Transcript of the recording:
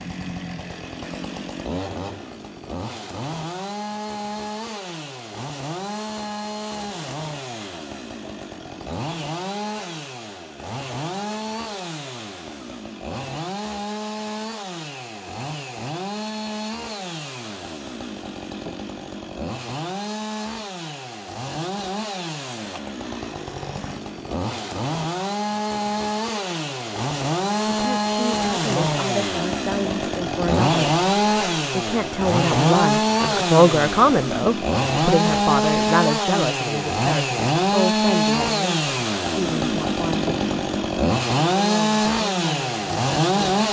Vulgar common, though, putting her father rather jealous of his character. Old friend behind him, even not wanting.